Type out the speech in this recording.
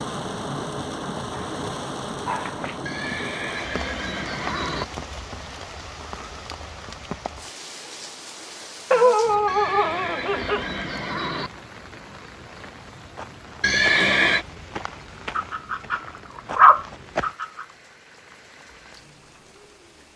(no speech)